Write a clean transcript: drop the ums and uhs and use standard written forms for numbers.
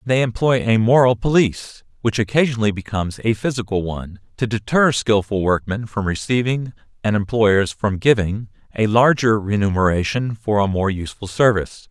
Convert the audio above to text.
They employ a moral police, which occasionally becomes a physical one, to deter skillful workmen from receiving and employers from giving a larger remuneration for a more useful service.